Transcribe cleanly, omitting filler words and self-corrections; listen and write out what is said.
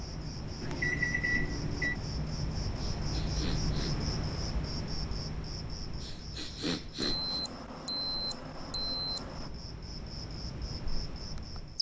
(no speech)